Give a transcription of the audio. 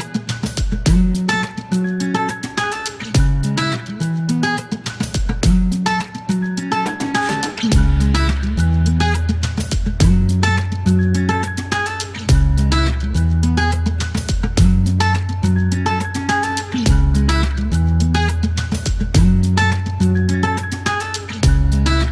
(no speech)